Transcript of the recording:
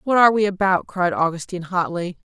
"What are we about?" cried Augustine hotly.